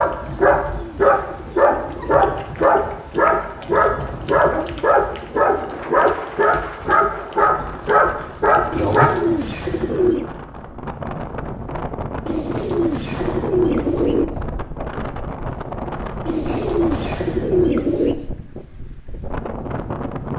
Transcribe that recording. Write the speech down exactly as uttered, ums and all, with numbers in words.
(no speech)